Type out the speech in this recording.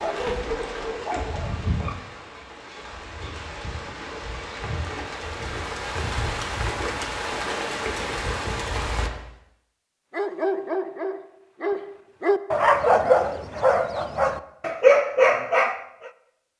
(no speech)